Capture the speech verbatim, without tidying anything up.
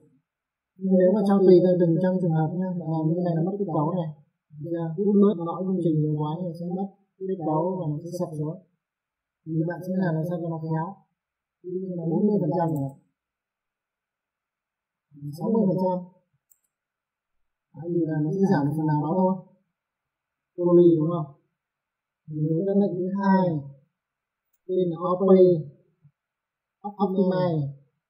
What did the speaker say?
Nếu mà trong tùy từng trong trường hợp nhá, làm như này là mất kết cấu này, hút bớt lõi công trình nhiều quá thì sẽ mất kết cấu và nó sẽ sập xuống. Thì bạn sẽ làm làm sao cho nó khéo, như là bốn mươi phần trăm này, sáu mươi phần trăm, thì là nó sẽ giảm được phần nào đó thôi. Poly đúng không? Nếu các lệnh thứ hai tên là opay optimize